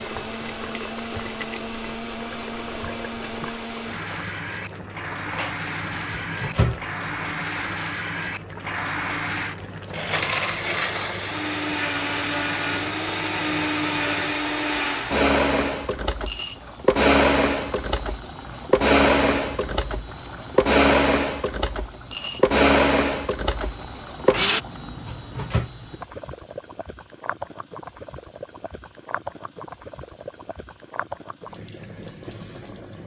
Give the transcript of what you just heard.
(no speech)